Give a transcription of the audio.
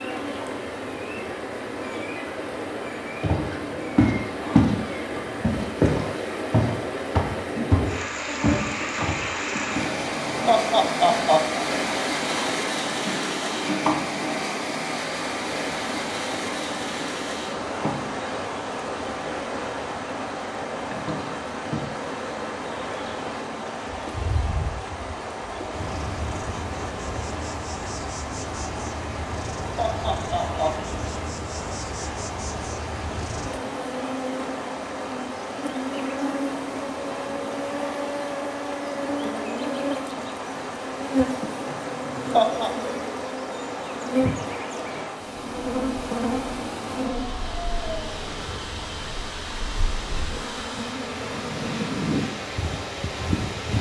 (no speech)